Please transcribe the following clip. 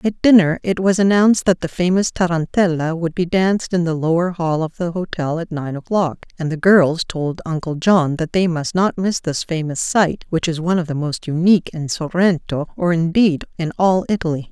At dinner, it was announced that the famous Tarantella would be danced in the lower hall of the hotel at 9 o'clock, and the girls told Uncle John that they must not miss this famous sight, which is one of the most unique in Sorrento, or indeed in all Italy.